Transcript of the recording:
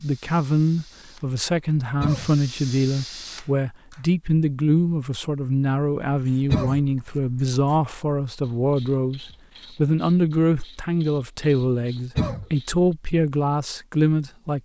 the cavern of a second-hand furniture dealer, where, deep in the gloom of a sort of narrow avenue winding through a bizarre forest of wardrobes, with an undergrowth tangle of table legs, a tall pier glass glimmered like